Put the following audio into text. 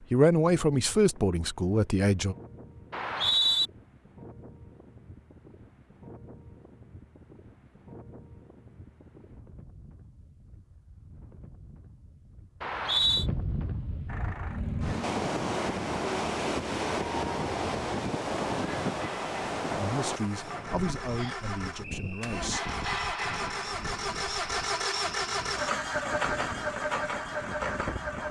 He ran away from his first boarding school at the age of... mysteries of his own and the Egyptian race.